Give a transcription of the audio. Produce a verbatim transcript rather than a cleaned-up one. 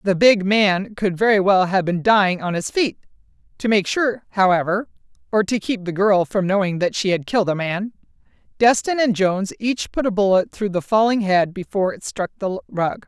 The big man could very well have been dying on his feet. To make sure, however, or to keep the girl from knowing that she had killed a man, Destin and Jones each put a bullet through the falling head before it struck the rug.